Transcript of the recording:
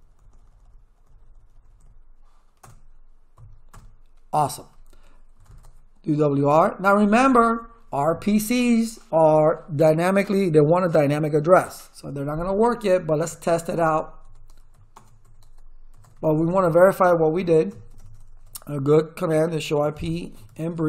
Awesome. Do WR. Now remember, RPCs are dynamically, they want a dynamic address. So they're not going to work yet, but let's test it out. But we want to verify what we did. A good command is show IP and brief.